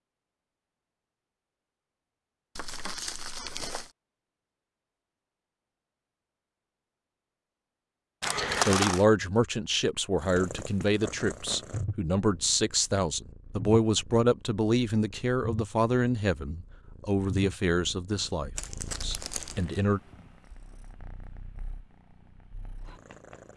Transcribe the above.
Large merchant ships were hired to convey the troops, who numbered 6,000. The boy was brought up to believe in the care of the Father in heaven over the affairs of this life, and entered